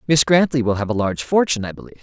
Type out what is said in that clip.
Miss Grantley will have a large fortune, I believe.